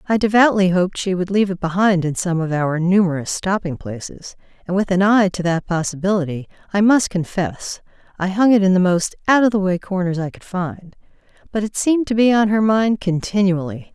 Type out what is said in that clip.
I devoutly hoped she would leave it behind in some of our numerous stopping places, and with an eye to that possibility, I must confess, I hung it in the most out-of-the-way corners I could find. But it seemed to be on her mind continually.